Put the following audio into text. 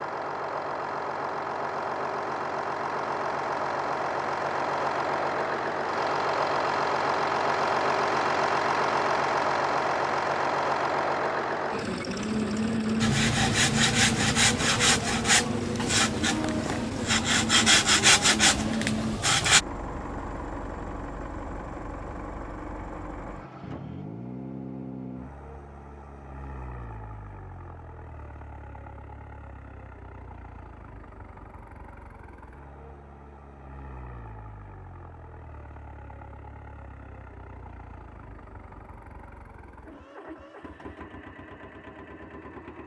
(no speech)